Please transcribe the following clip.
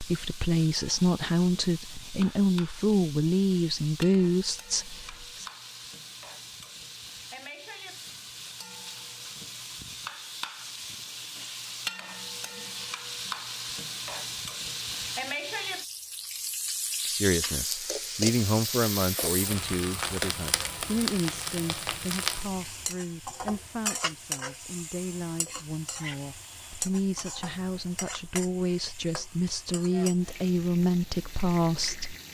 if the place is not haunted and only full with leaves and ghosts. And make sure you... Seriousness. Leaving home for a month or even 2 with a hunt. In an instant, they had passed through and found themselves in daylight once more. To me, such a house and such a doorway suggest mystery and a romantic past.